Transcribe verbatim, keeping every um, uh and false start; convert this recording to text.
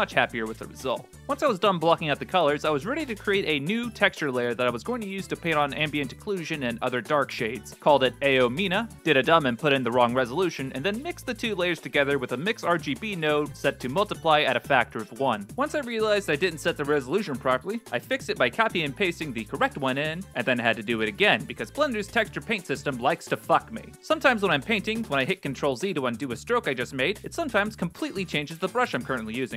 much happier with the result. Once I was done blocking out the colors, I was ready to create a new texture layer that I was going to use to paint on ambient occlusion and other dark shades. Called it Aomina, did a dumb and put in the wrong resolution, and then mixed the two layers together with a mix R G B node set to multiply at a factor of one. Once I realized I didn't set the resolution properly, I fixed it by copying and pasting the correct one in, and then had to do it again, because Blender's texture paint system likes to fuck me. Sometimes when I'm painting, when I hit control Z to undo a stroke I just made, it sometimes completely changes the brush I'm currently using.